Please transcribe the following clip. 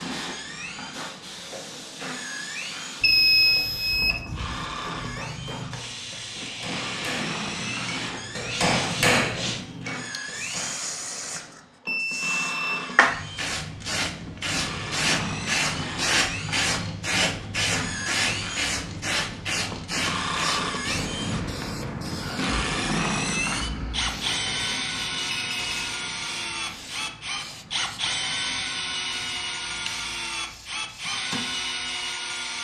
(no speech)